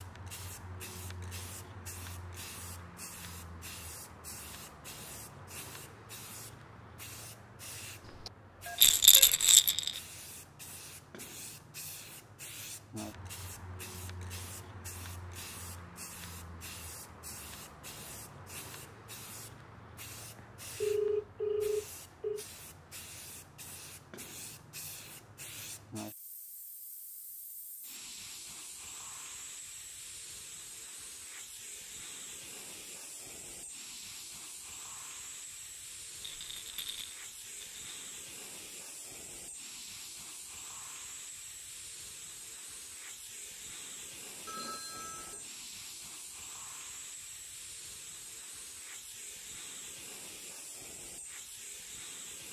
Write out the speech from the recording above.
(no speech)